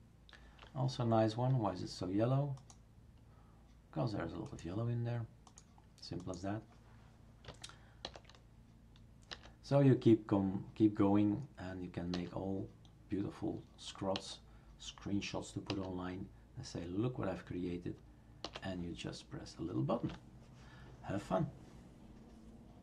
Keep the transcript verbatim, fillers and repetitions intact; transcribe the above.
Also a nice one. Why is it so yellow? Because there's a lot of yellow in there. Simple as that. So you keep com keep going, and you can make all beautiful scrots, screenshots to put online and say, look what I've created, and you just press a little button. Have fun.